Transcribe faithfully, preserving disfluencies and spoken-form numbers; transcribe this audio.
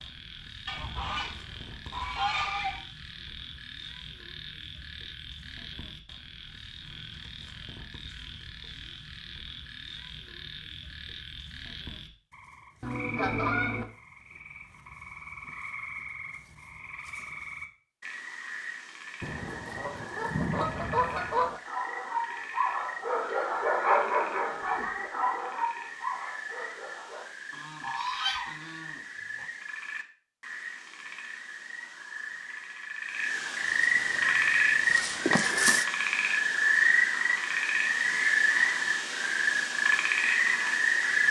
(no speech)